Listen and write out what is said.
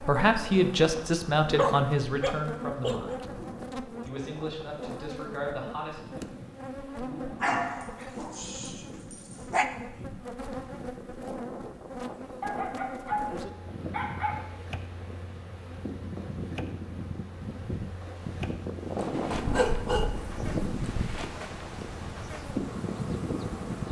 Perhaps he had just dismounted on his return from the mine. He was English enough to disregard the hottest...